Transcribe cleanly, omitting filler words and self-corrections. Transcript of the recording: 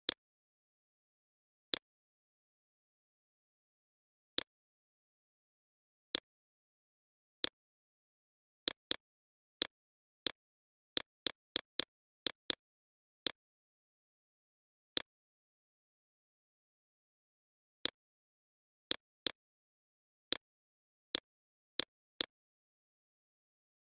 (no speech)